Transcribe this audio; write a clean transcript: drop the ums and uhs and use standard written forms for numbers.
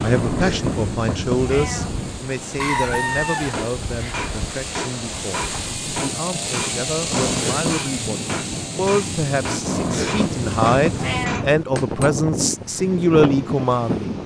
I have a passion for fine shoulders. You may say that I never beheld them to perfection before. The arms altogether were admirably bodied, both perhaps 6 feet in height, and of a presence singularly commanding.